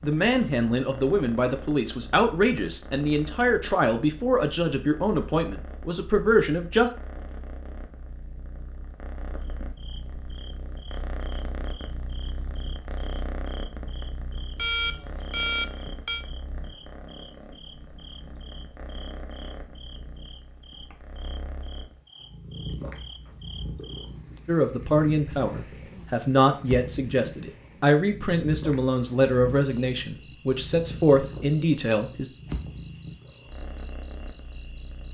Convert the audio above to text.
The manhandling of the women by the police was outrageous, and the entire trial before a judge of your own appointment was a perversion of justice. Of the party in power have not yet suggested it. I reprint Mr. Malone's letter of resignation, which sets forth in detail his